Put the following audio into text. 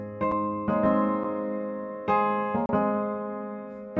(no speech)